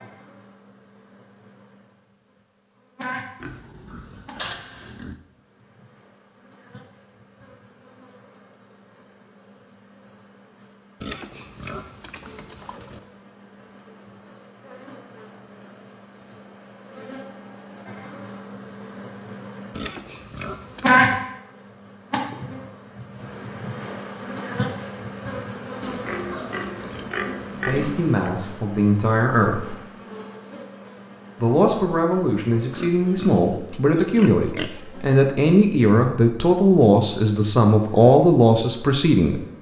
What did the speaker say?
The mass of the entire Earth. The loss per revolution is exceedingly small, but it accumulates, and at any era the total loss is the sum of all the losses preceding it.